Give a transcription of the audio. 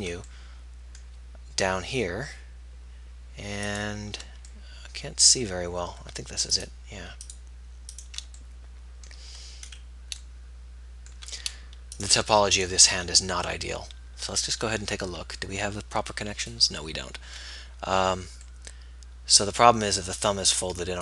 menu down here, and I can't see very well. I think this is it. Yeah. The topology of this hand is not ideal. So let's just go ahead and take a look. Do we have the proper connections? No, we don't. So the problem is if the thumb is folded in